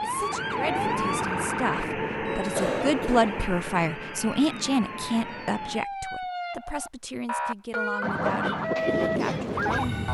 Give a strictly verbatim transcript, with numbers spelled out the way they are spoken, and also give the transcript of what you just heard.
It's such dreadful tasting stuff, but it's a good blood purifier, so Aunt Janet can't object to it. The Presbyterians could get along without it and look after their own